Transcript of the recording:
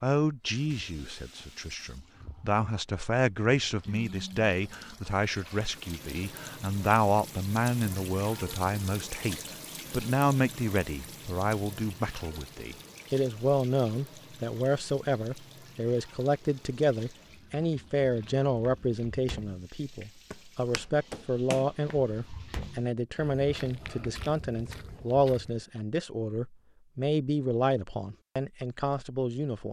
"O Jesu," said Sir Tristram, "thou hast a fair grace of me this day that I should rescue thee, and thou art the man in the world that I most hate. But now make thee ready, for I will do battle with thee." It is well known that wheresoever there is collected together any fair general representation of the people, a respect for law and order, and a determination to discountenance lawlessness and disorder, may be relied upon. Men in constable's uniform